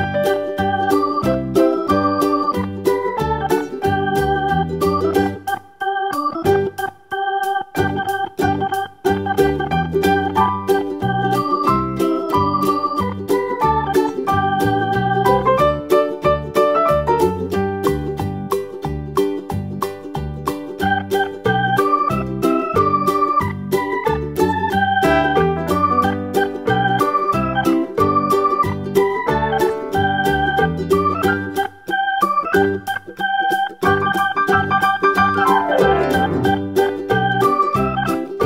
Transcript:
(no speech)